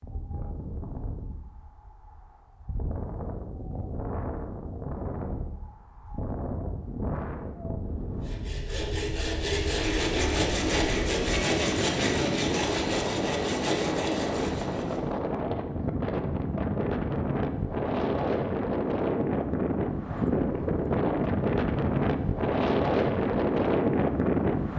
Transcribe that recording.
(no speech)